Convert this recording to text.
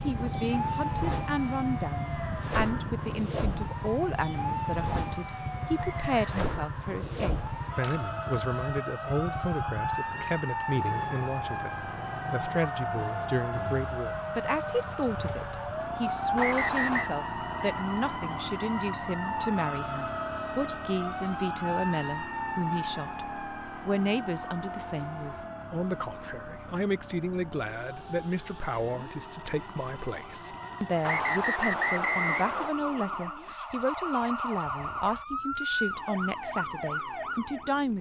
He was being hunted and run down, and with the instinct of all animals that are hunted, he prepared himself for escape. Van Emmon was reminded of old photographs of cabinet meetings in Washington, of strategy boards during the Great War. But as he thought of it, he swore to himself that nothing should induce him to marry her. Portuguese and Vito Amella, whom he shot, were neighbors under the same roof. On the contrary, I am exceedingly glad that Mr. Powart is to take my place. There, with a pencil on the back of an old letter, he wrote a line to Larry asking him to shoot on next Saturday and to dine with